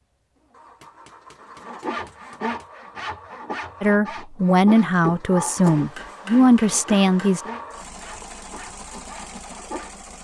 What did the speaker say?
When and how to assume you understand these